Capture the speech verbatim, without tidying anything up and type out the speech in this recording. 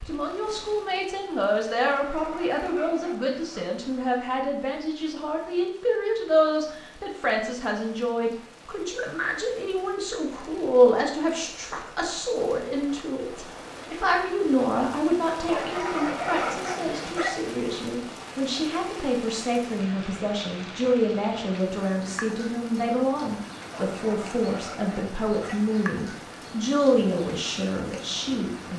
Among your schoolmates and hers, there are probably other girls of good descent who have had advantages hardly inferior to those that Frances has enjoyed. Could you imagine anyone so cruel as to have struck a sword into it? If I were you, Nora, I would not take anything that Frances says too seriously. When she had the papers safely in her possession, Julia naturally looked around to see to whom they belonged. The full force of the poet's meaning, Julia was sure that she